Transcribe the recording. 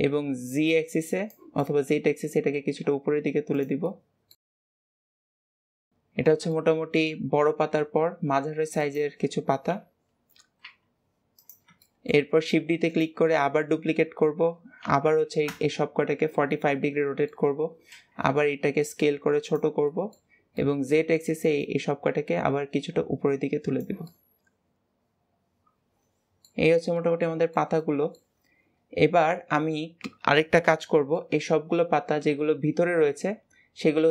এবং জি অ্যাক্সিসে অথবা জেড অ্যাক্সিসে এটাকে কিছুটা উপরের দিকে তুলে দিব। এটা হচ্ছে মোটামুটি বড় পাতার পর মাঝারি সাইজের কিছু পাতা। এরপর শিফট ডিতে ক্লিক করে আবার ডুপ্লিকেট করব, আবার হচ্ছে এই সবকটাকে 45 ডিগ্রি রোটেট করব, আবার এটাকে স্কেল করে ছোট করব এবং জেড অ্যাক্সিসে এই সবকটাকে আবার কিছুটা উপরের দিকে তুলে দিব। এই হচ্ছে মোটামুটি আমাদের পাতাগুলো। এবার আমি আরেকটা কাজ করব, এই সবগুলো পাতা যেগুলো ভিতরে রয়েছে সেগুলো